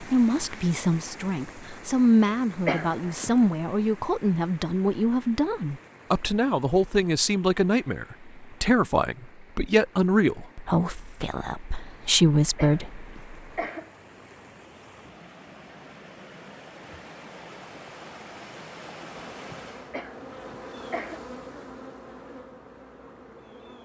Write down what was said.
There must be some strength, some manhood about you somewhere, or you couldn't have done what you have done. Up to now, the whole thing has seemed like a nightmare. Terrifying, but yet unreal. Oh, Philip, she whispered.